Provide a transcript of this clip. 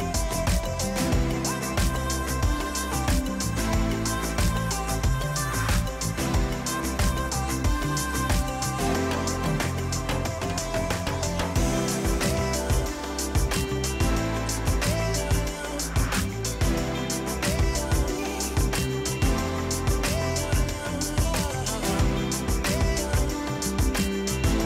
(no speech)